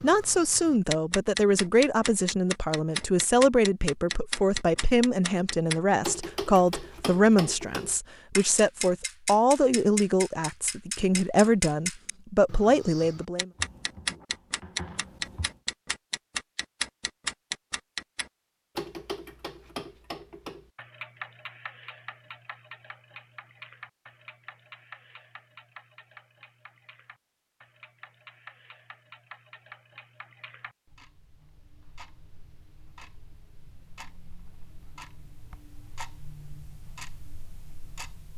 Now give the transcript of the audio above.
Not so soon, though, but that there was a great opposition in the Parliament to a celebrated paper put forth by Pym and Hampden and the rest, called the Remonstrance, which set forth all the illegal acts that the king had ever done, but politely laid the blame.